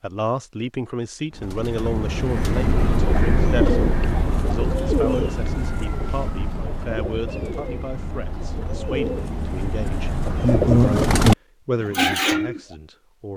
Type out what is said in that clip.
At last, leaping from his seat and running along the shore of the lake with the tottering steps, the result of his fellow assessors, he partly by fair words and partly by threats persuaded them to engage. Whether it was by accident or